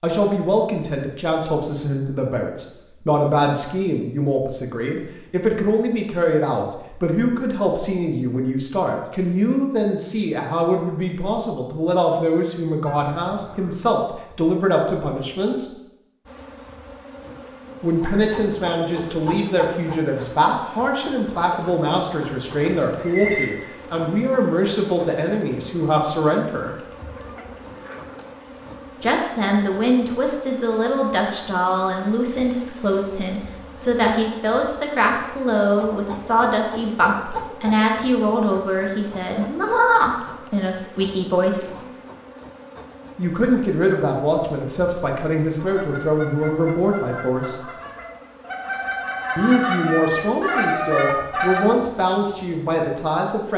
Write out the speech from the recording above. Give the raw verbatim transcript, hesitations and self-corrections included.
I shall be well content if chance helps us into the boat." "Not a bad scheme," Eumolpus agreed, "if it could only be carried out, but who could help seeing you when you start? Can you then see how it would be possible to let off those whom a god has, himself, delivered up to punishment? When penitence manages to lead their fugitives back, harsh and implacable masters restrain their cruelty, and we are merciful to enemies who have surrendered." Just then the wind twisted the little Dutch doll and loosened his clothespin, so that he fell to the grass below with a sawdusty bump, and as he rolled over he said, "Mama!" in a squeaky voice. "You couldn't get rid of that watchman except by cutting his throat or throwing him overboard by force. You, you more strongly still, were once bound to you by the ties of friendship